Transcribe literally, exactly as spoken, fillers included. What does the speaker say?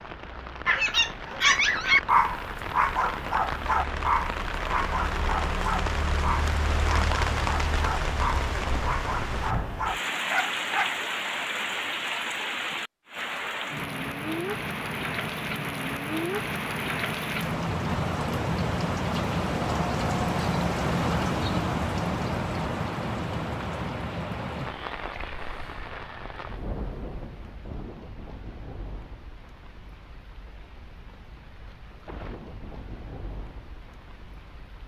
(no speech)